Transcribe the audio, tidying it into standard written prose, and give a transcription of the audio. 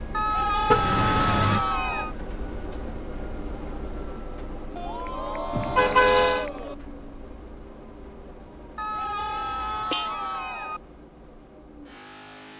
(no speech)